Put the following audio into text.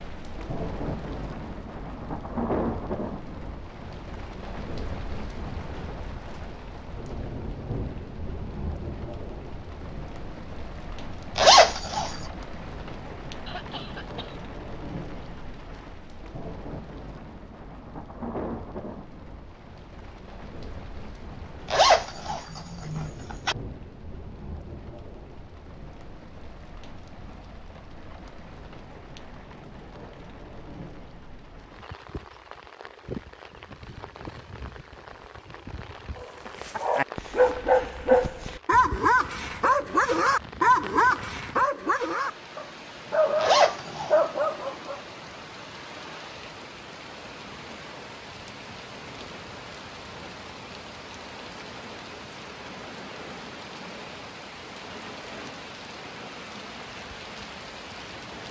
(no speech)